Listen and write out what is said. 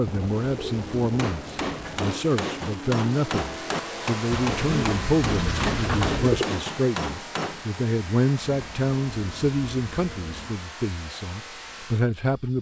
of them were absent 4 months, and searched, but found nothing. So they returned in pilgrimage, whose breast was straitened, that they had ransacked towns and cities and countries for the thing they sought, but had happened